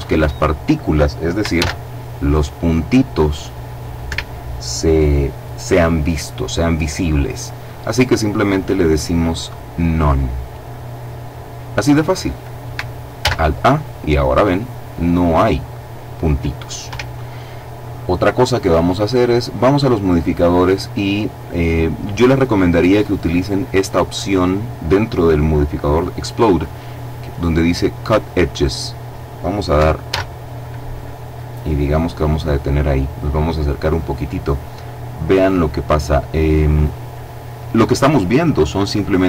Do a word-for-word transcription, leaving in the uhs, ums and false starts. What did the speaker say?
que las partículas, es decir, los puntitos, se, sean vistos, sean visibles. Así que simplemente le decimos none. Así de fácil. Alt A, y ahora ven, no hay puntitos. Otra cosa que vamos a hacer es, vamos a los modificadores y eh, yo les recomendaría que utilicen esta opción dentro del modificador Explode, donde dice Cut Edges. Vamos a dar, y digamos que vamos a detener ahí, nos vamos a acercar un poquitito. Vean lo que pasa. Eh, lo que estamos viendo son simplemente